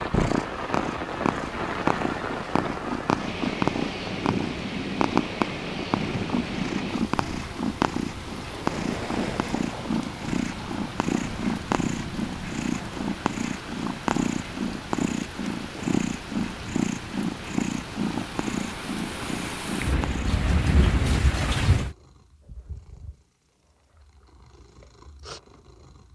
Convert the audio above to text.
(no speech)